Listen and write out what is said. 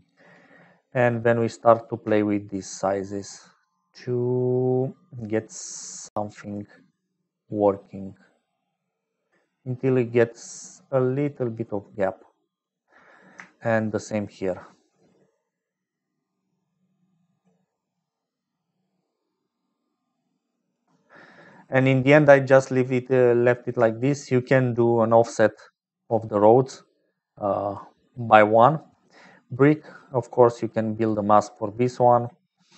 And then we start to play with these sizes to get something working until it gets a little bit of gap. And the same here. And in the end, I just left it like this. You can do an offset of the roads by 1 brick. Of course, you can build a mask for this one.